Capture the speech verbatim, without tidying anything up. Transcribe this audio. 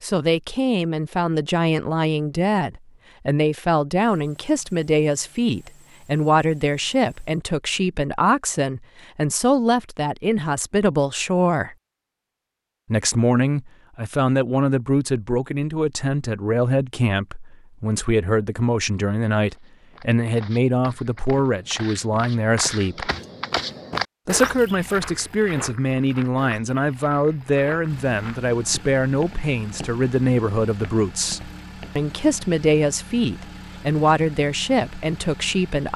So they came and found the giant lying dead, and they fell down and kissed Medea's feet, and watered their ship, and took sheep and oxen, and so left that inhospitable shore. Next morning, I found that one of the brutes had broken into a tent at Railhead Camp, whence we had heard the commotion during the night, and had made off with the poor wretch who was lying there asleep. Thus occurred my first experience of man-eating lions, and I vowed there and then that I would spare no pains to rid the neighborhood of the brutes. And kissed Medea's feet, and watered their ship, and took sheep and